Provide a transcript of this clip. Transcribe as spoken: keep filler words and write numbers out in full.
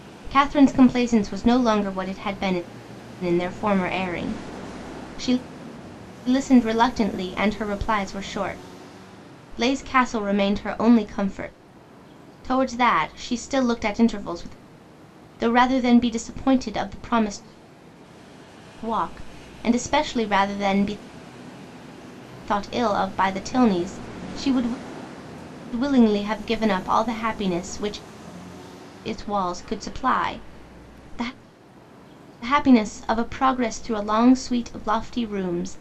Catherine's complacence was no longer what it had been in their former airing. She listened reluctantly, and her replies were short. Blaise Castle remained her only comfort. Towards that she still looked at intervals, though rather than be disappointed of the promised walk, and especially rather than be thought ill of by the Tilneys, she would willingly have given up all the happiness which its walls could supply, the, the happiness of a progress through a long suite of lofty rooms,